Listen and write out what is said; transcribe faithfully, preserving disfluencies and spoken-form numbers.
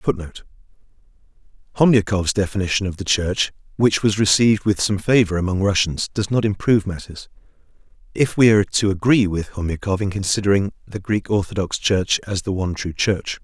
Footnote. Homyakov's definition of the Church, which was received with some favour among Russians, does not improve matters. If we are to agree with Homyakov in considering the Greek Orthodox Church as the one true Church,